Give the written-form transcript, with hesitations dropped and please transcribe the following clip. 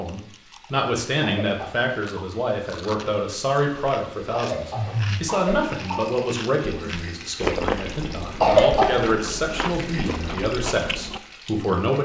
Notwithstanding that the factors of his life had worked out a sorry product for thousands, he saw nothing but what was regular in these discoveries at Hinton, an altogether exceptional breed of the other sex, who for nobody